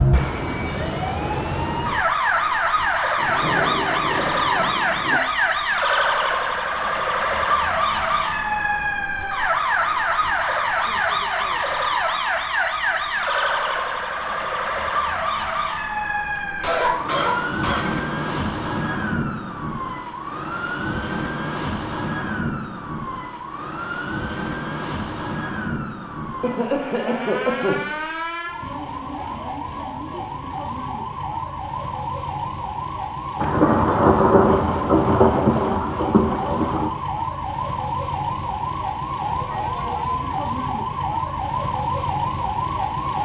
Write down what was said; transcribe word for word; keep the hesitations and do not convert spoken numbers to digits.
(no speech)